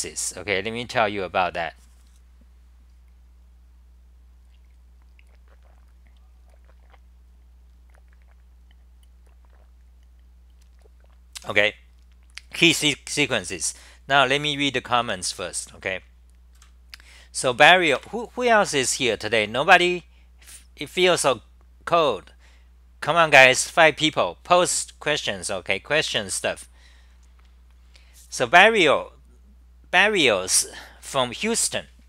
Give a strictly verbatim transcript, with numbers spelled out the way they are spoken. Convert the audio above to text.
axis. Okay, let me tell you about that. Okay, key se sequences. Now let me read the comments first. Okay, so Barry, who who else is here today? Nobody? It feels so cold. Come on, guys, five people. Post questions. Okay, question stuff. So Barry, Barrios from Houston.